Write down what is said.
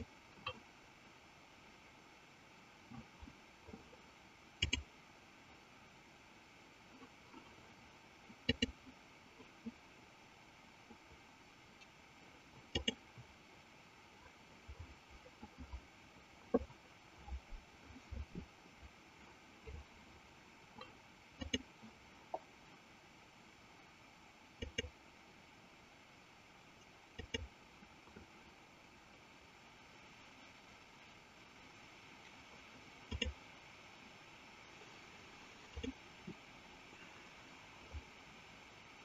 (no speech)